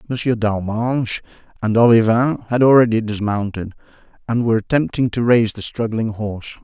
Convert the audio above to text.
Monsieur d'Armange and Olivain had already dismounted, and were attempting to raise the struggling horse.